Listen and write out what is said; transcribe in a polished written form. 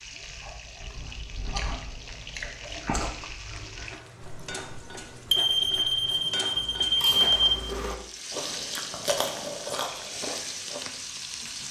(no speech)